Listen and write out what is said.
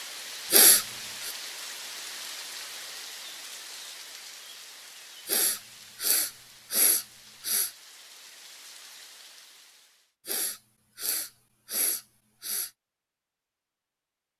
(no speech)